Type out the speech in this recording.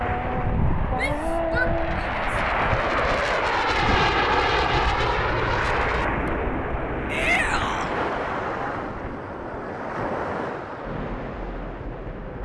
(no speech)